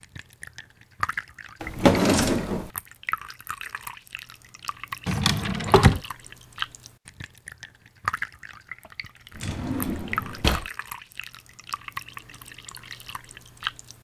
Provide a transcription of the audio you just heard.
(no speech)